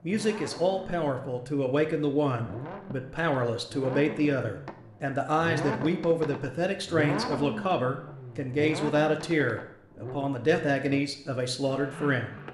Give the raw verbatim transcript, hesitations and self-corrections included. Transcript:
Music is all-powerful to awaken the one, but powerless to abate the other. And the eyes that weep over the pathetic strains of Le Cauber can gaze without a tear upon the death agonies of a slaughtered friend.